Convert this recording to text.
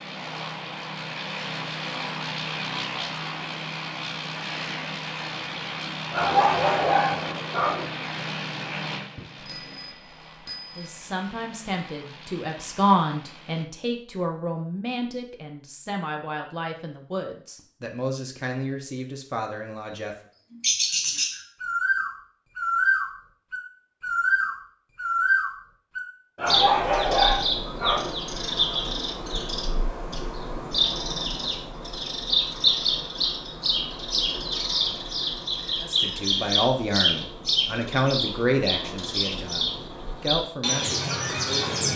Is sometimes tempted to abscond and take to a romantic and semi-wild life in the woods. That Moses kindly received his father-in-law Jethro. Destitute by all the army, on account of the great actions he had done, look out for messages.